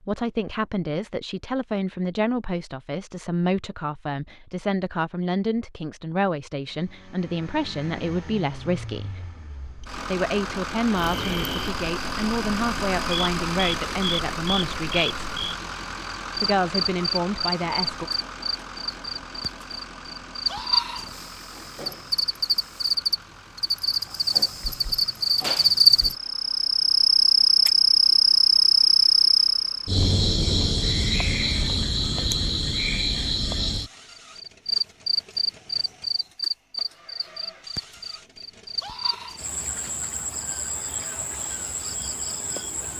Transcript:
What I think happened is that she telephoned from the General Post Office to some motor car firm to send a car from London to Kingston railway station under the impression that it would be less risky. They were 8 or 10 miles from the city gates and more than halfway up the winding road that ended at the monastery gates. The girls had been informed by their escort.